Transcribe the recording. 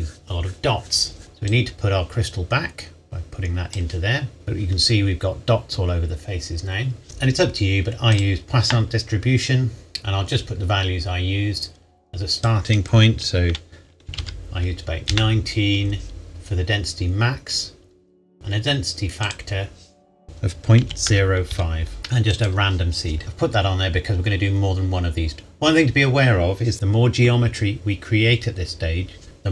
a lot of dots. So we need to put our crystal back by putting that into there. But you can see we've got dots all over the faces now. And it's up to you, but I use Poisson distribution, and I'll just put the values I used as a starting point. So I used about 19 for the density max and a density factor of 0.05 and just a random seed. I've put that on there because we're going to do more than one of these. One thing to be aware of is the more geometry we create at this stage, the